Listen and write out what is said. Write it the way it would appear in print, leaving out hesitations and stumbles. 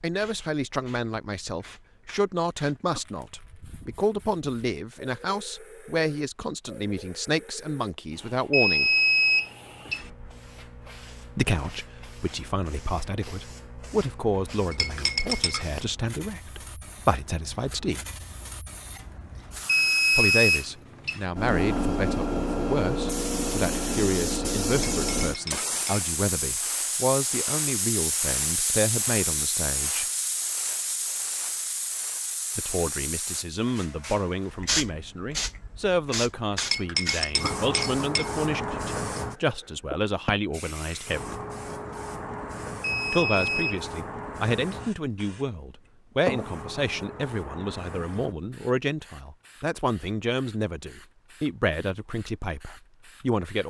A nervous, highly strung man like myself should not and must not be called upon to live in a house where he is constantly meeting snakes and monkeys without warning. The couch, which he finally passed adequate, would have caused Laura Delaney Porter's hair to stand erect, but it satisfied Steve. Polly Davis, now married for better or for worse to that curious invertebrate person, Algie Weatherby, was the only real friend Claire had made on the stage. The tawdry mysticism and the borrowing from Freemasonry serve the low-caste Swede and Dane, the Welshman and the Cornish creature just as well as a highly organised heaven. 12 hours previously, I had entered into a new world, where in conversation everyone was either a Mormon or a Gentile. That's one thing germs never do. Eat bread out of crinkly paper. You want to forget